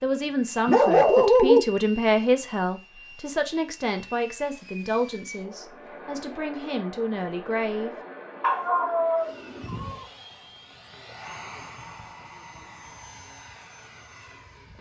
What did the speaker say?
There was even some hope that Peter would impair his health to such an extent by excessive indulgences as to bring him to an early grave.